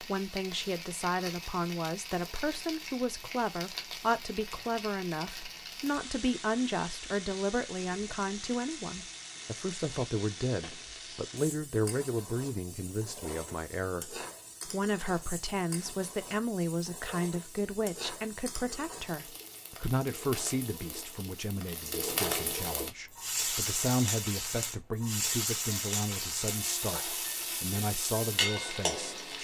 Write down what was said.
One thing she had decided upon was that a person who was clever ought to be clever enough not to be unjust or deliberately unkind to anyone. At first I thought they were dead, but later their regular breathing convinced me of my error. One of her pretends was that Emily was a kind of good witch and could protect her. I could not at first see the beast from which emanated this fearsome challenge, but the sound had the effect of bringing the two victims around with a sudden start, and then I saw the girl's face,